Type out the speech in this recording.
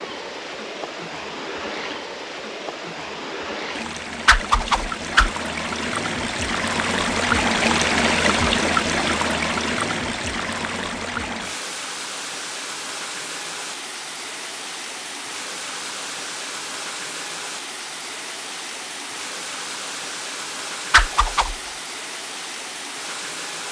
(no speech)